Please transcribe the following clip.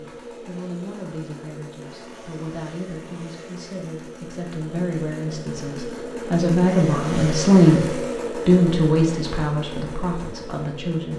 and only one of these advantages, but without either, he was considered, except in very rare instances, as a vagabond and a slave, doomed to waste his powers for the profits of the chosen.